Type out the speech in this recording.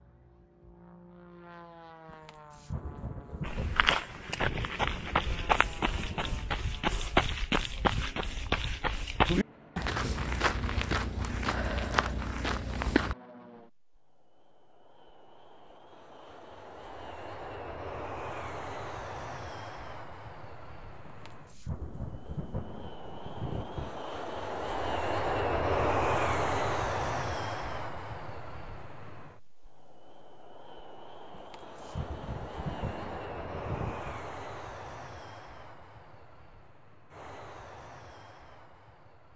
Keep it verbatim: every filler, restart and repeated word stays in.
(no speech)